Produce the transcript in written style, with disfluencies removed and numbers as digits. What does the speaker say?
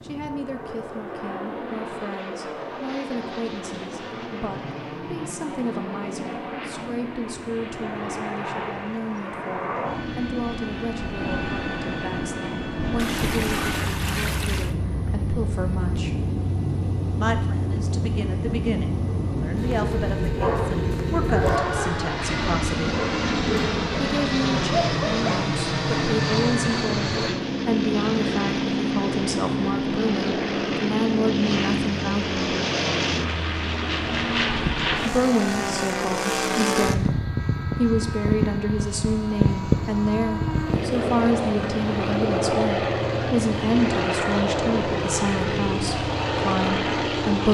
She had neither kith nor kin, nor friends, nor even acquaintances, but, being something of a miser, scraped and screwed to amass money she had no need for, and dwelt in a wretched little apartment in Backslane, whence she daily issued little and pilfer much. My plan is to begin at the beginning, learn the alphabet of the Gith, and work up to the syntax if possible. He gave me each no names, but paid always in gold, and beyond the fact that he called himself Mark Bruno, the landlord knew nothing about him. Bruno, so called, is dead. He was buried under his assumed name, and there, so far as the obtainable evidence went, was an end to the strange tale of the silent house, crime, and